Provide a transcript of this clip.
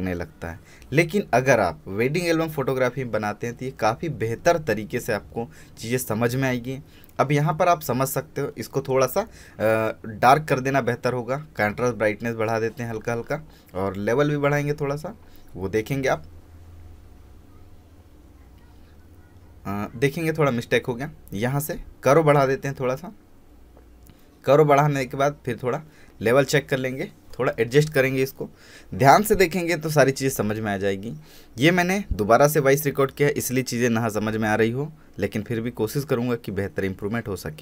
लगता है। लेकिन अगर आप वेडिंग एल्बम फोटोग्राफी बनाते हैं तो ये काफ़ी बेहतर तरीके से आपको चीज़ें समझ में आएगी। अब यहाँ पर आप समझ सकते हो, इसको थोड़ा सा डार्क कर देना बेहतर होगा। कंट्रास्ट ब्राइटनेस बढ़ा देते हैं हल्का हल्का, और लेवल भी बढ़ाएंगे थोड़ा सा, वो देखेंगे आप। देखेंगे थोड़ा मिस्टेक हो गया, यहाँ से कर्व बढ़ा देते हैं थोड़ा सा। कर्व बढ़ाने के बाद फिर थोड़ा लेवल चेक कर लेंगे, थोड़ा एडजस्ट करेंगे इसको। ध्यान से देखेंगे तो सारी चीज़ें समझ में आ जाएगी। ये मैंने दोबारा से वॉइस रिकॉर्ड किया, इसलिए चीज़ें ना समझ में आ रही हो, लेकिन फिर भी कोशिश करूँगा कि बेहतर इंप्रूवमेंट हो सके।